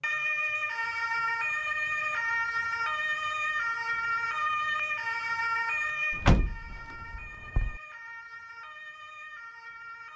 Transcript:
(no speech)